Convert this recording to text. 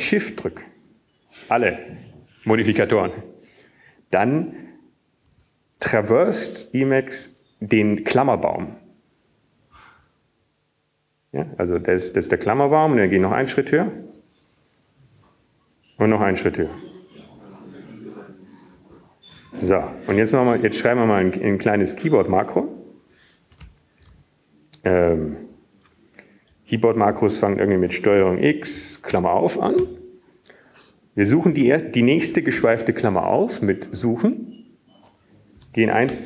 Shift drücke, alle Modifikatoren, dann traverst Emacs den Klammerbaum. Ja, also das ist der Klammerbaum und dann geht noch einen Schritt höher und noch einen Schritt höher. So, und jetzt schreiben wir mal ein kleines Keyboard-Makro. Keyboard-Makros fangen irgendwie mit Steuerung X, Klammer auf an. Wir suchen die nächste geschweifte Klammer auf mit Suchen, gehen 1,